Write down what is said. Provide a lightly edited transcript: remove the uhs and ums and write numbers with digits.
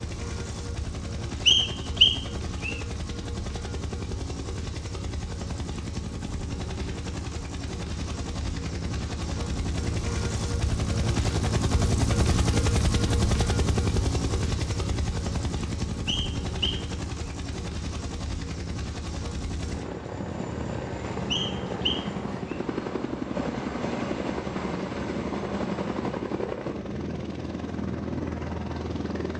(no speech)